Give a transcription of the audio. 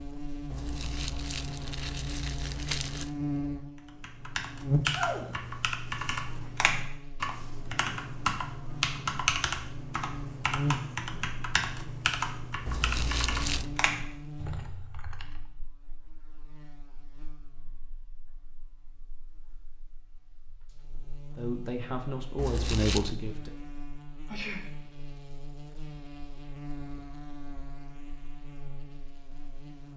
Though they have not always been able to give to.